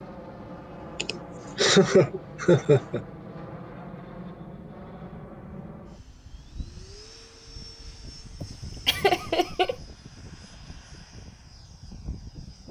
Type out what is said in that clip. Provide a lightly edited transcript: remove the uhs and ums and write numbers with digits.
(no speech)